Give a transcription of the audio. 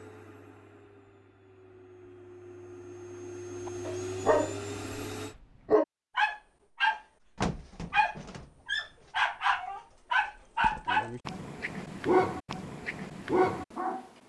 (no speech)